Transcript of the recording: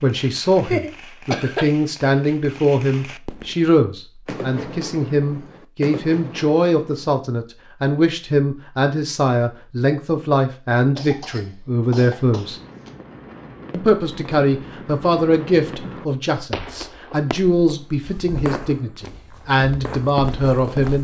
When she saw him with the king standing before him, she rose, and kissing him, gave him joy of the sultanate, and wished him and his sire length of life and victory over their foes. She purposed to carry her father a gift of jacinths and jewels befitting his dignity, and demand her of him in